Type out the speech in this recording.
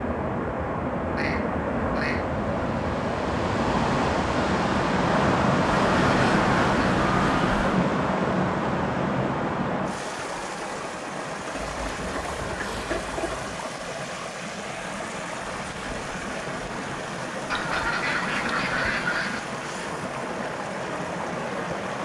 (no speech)